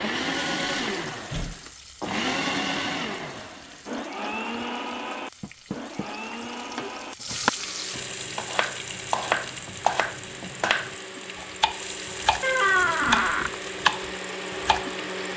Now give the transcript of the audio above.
(no speech)